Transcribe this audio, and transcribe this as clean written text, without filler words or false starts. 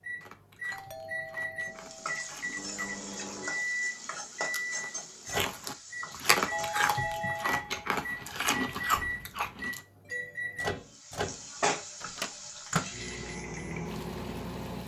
(no speech)